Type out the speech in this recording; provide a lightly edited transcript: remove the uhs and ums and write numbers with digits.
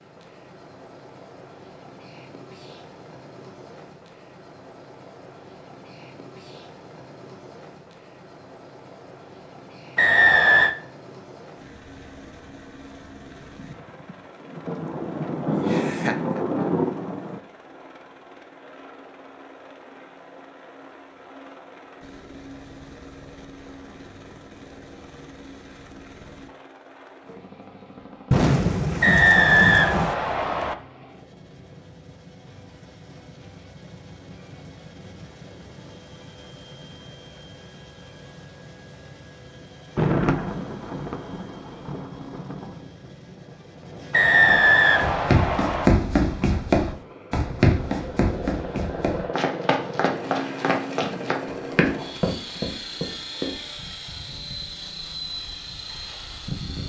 (no speech)